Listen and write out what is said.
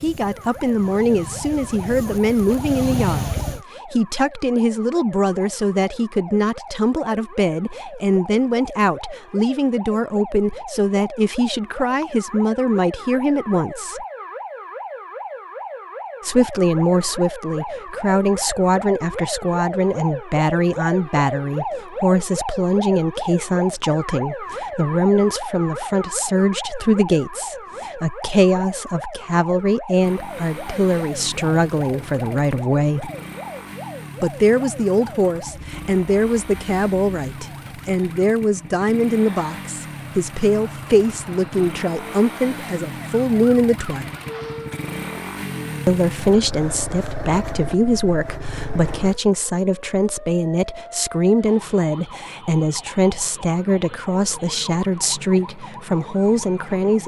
He got up in the morning as soon as he heard the men moving in the yard. He tucked in his little brother so that he could not tumble out of bed, and then went out, leaving the door open so that if he should cry, his mother might hear him at once. Swiftly and more swiftly, crowding squadron after squadron and battery on battery, horses plunging and caissons jolting, the remnants from the front surged through the gates, a chaos of cavalry and artillery struggling for the right of way. But there was the old horse, and there was the cab all right, and there was Diamond in the box, his pale face looking triumphant as a full moon in the twilight. Miller finished and stepped back to view his work, but catching sight of Trent's bayonet, screamed and fled, and as Trent staggered across the shattered street, from holes and crannies